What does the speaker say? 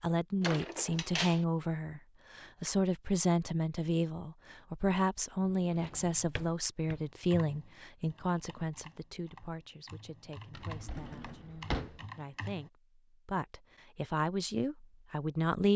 A leaden weight seemed to hang over her, a sort of presentiment of evil, or perhaps only an excess of low spirited feeling in consequence of the 2 departures which had taken place that afternoon. But if I was you, I would not leave